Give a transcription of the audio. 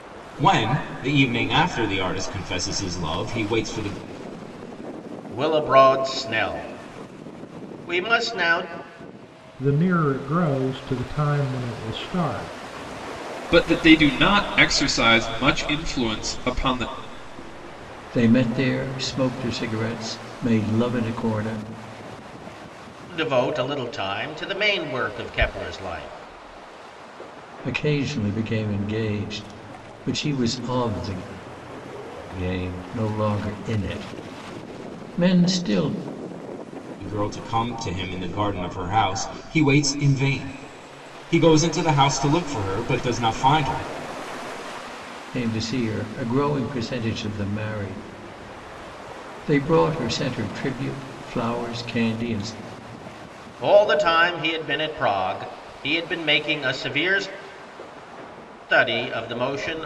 When, the evening after the artist confesses his love, he waits for the... Willibroad Snell. We must now... The nearer it grows to the time when it will start. But that they do not exercise much influence upon the... They met there, smoked their cigarettes, made love in a corner. Devote a little time to the main work of Kepler's life. Occasionally became engaged, but she was of the game, no longer in it. Men still... The girl to come to him in the garden of her house, he waits in vain. He goes into the house to look for her, but does not find her. Came to see her, a growing percentage of them married. They brought her sent her tribute, flowers, candy, and... All the time he had been at Prague, he had been making a severe study of the motion